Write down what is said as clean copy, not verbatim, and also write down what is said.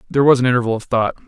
There was an interval of thought.